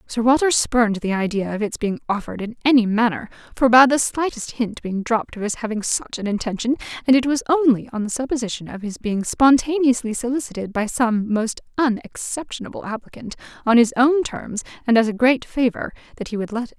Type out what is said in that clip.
Sir Walter spurned the idea of its being offered in any manner, forbade the slightest hint being dropped of his having such an intention, and it was only on the supposition of his being spontaneously solicited by some most unexceptionable applicant, on his own terms, and as a great favour, that he would let